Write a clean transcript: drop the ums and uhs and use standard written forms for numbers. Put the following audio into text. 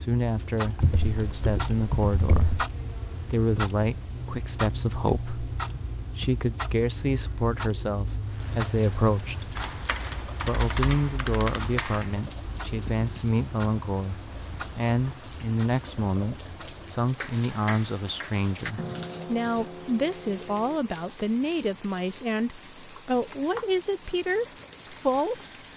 Soon after, she heard steps in the corridor. They were the light, quick steps of Hope. She could scarcely support herself as they approached. But opening the door of the apartment, she advanced to meet Valancourt, and, in the next moment, sunk in the arms of a stranger. Now, this is all about the native mice and... what is it, Peter? Full?